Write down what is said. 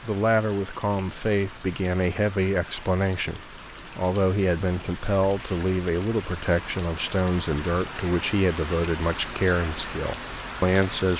The latter, with calm faith, began a heavy explanation. Although he had been compelled to leave a little protection of stones and dirt to which he had devoted much care and skill. Land says